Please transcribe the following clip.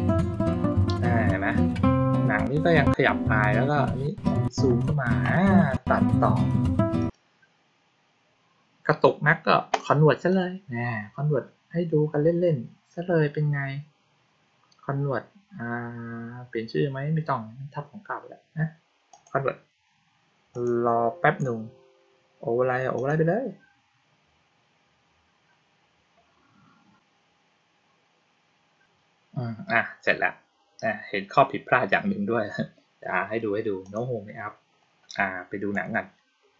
เห็นไหมหนังนี่ก็ยังขยับไปแล้วก็นี่ซูมเข้ามาตัดต่อกระตุกนักก็คอนเวิร์ตซะเลยคอนเวิร์ตให้ดูกันเล่นๆซะเลยเป็นไงคอนเวิร์ตเปลี่ยนชื่อไหมไม่ต้องทับของเก่าแล้วนะคอนเวิร์ตรอแป๊บหนึ่งโอเวอร์ไลน์ไปเลยเสร็จแล้วเห็นข้อผิดพลาดอย่างหนึ่งด้วยให้ดู No Home ไม่อัพไปดูหนังกัน